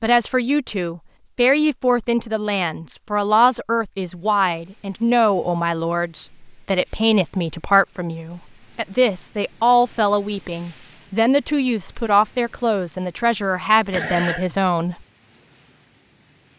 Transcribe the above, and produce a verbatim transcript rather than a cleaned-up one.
But as for you two, fare ye forth into the lands, for Allah's earth is wide, and know, O my lords, that it paineth me to part from you." At this they all fell a-weeping. Then the two youths put off their clothes, and the treasurer habited them with his own.